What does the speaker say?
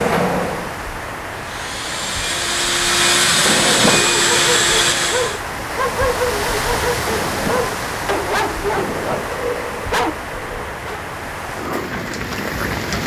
(no speech)